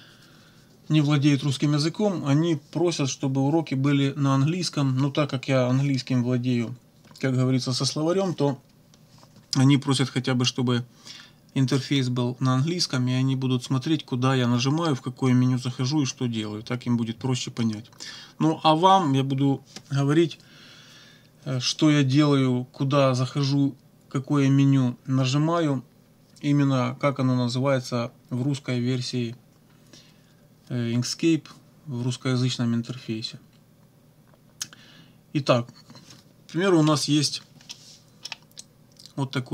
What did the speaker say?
не владеют русским языком, они просят, чтобы уроки были на английском. Но так как я английским владею, как говорится, со словарем, то они просят хотя бы, чтобы интерфейс был на английском, и они будут смотреть, куда я нажимаю, в какое меню захожу и что делаю. Так им будет проще понять. Ну а вам я буду говорить, что я делаю, куда захожу, какое меню нажимаю, именно как оно называется в русской версии Inkscape, в русскоязычном интерфейсе. Итак, к примеру, у нас есть вот такой